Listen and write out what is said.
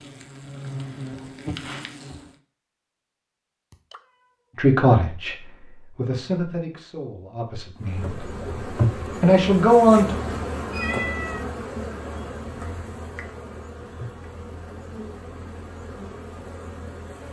Tree Cottage, with a sympathetic soul opposite me. And I shall go on to...